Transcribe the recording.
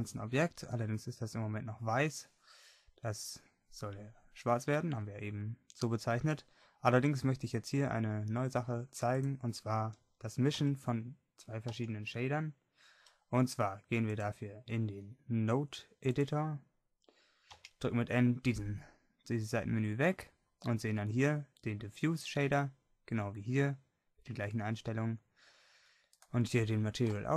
ein Objekt, allerdings ist das im Moment noch weiß. Das soll schwarz werden, haben wir eben so bezeichnet. Allerdings möchte ich jetzt hier eine neue Sache zeigen, und zwar das Mischen von zwei verschiedenen Shadern. Und zwar gehen wir dafür in den Node Editor, drücken mit N dieses Seitenmenü weg und sehen dann hier den Diffuse Shader, genau wie hier, die gleichen Einstellungen. Und hier den Material